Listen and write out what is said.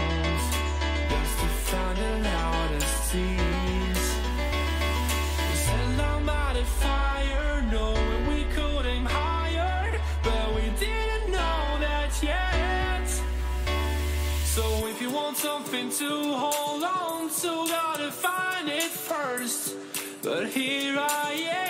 Lost and found and out at seas. We set our mighty fire, knowing we could aim higher, but we didn't know that yet. So if you want something to hold on to, gotta find it first. But here I am.